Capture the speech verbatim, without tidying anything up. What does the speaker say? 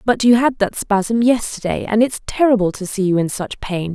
But you had that spasm yesterday, and it's terrible to see you in such pain.